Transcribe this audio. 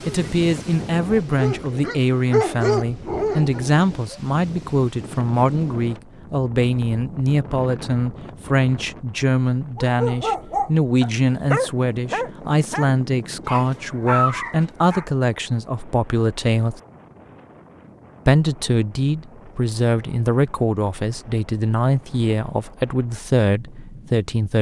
It appears in every branch of the Aryan family, and examples might be quoted from modern Greek, Albanian, Neapolitan, French, German, Danish, Norwegian and Swedish, Icelandic, Scotch, Welsh and other collections of popular tales. Pentateuch deed, preserved in the Record Office, dated the 9th year of Edward III, 1330.